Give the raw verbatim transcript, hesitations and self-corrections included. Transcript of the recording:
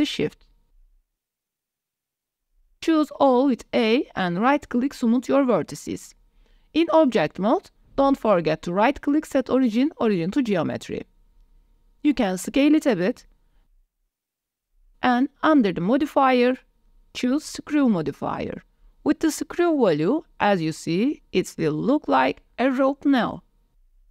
Shift. Choose All with A and right-click Smooth your vertices. In Object Mode, don't forget to right-click Set Origin, Origin to Geometry. You can scale it a bit, and under the modifier, choose Screw modifier. With the screw value, as you see, it will look like a rope now.